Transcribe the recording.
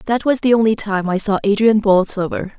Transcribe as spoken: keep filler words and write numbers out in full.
That was the only time I saw Adrian Bolsover.